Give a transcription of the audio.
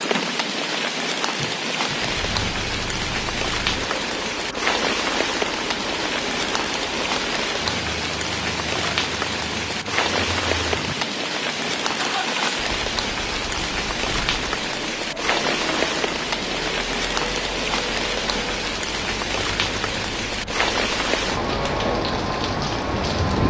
(no speech)